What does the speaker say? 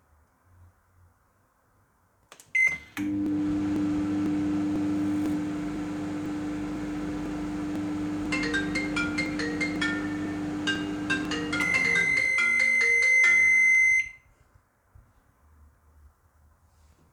(no speech)